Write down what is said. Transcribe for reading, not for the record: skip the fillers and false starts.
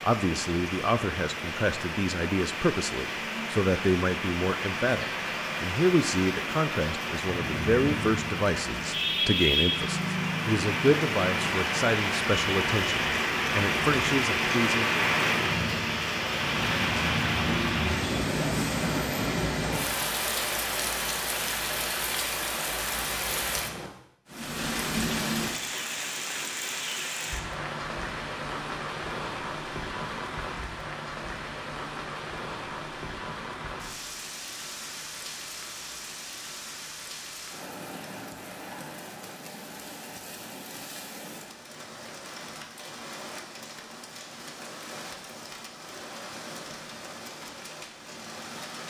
Obviously, the author has contrasted these ideas purposely, so that they might be more emphatic. And here we see that contrast is one of the very first devices to gain emphasis. It is a good device for exciting special attention, and it furnishes a pleasing